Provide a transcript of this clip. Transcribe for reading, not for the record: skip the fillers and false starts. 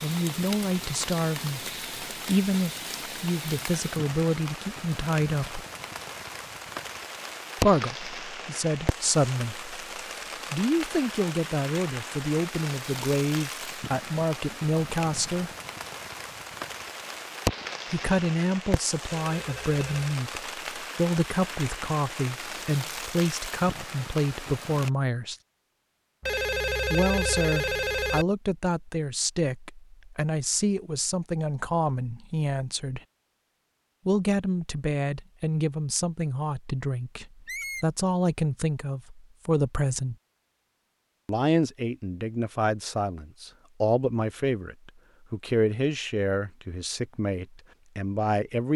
and you've no right to starve me, even if you've the physical ability to keep me tied up. Fargo, he said suddenly, do you think you'll get that order for the opening of the grave at Market Milcaster? He cut an ample supply of bread and meat, filled a cup with coffee, and placed cup and plate before Myers. Well, sir, I looked at that there stick, and I see it was something uncommon, he answered. We'll get him to bed and give him something hot to drink. That's all I can think of for the present. Lyons ate in dignified silence, all but my favorite, who carried his share to his sick mate, and by every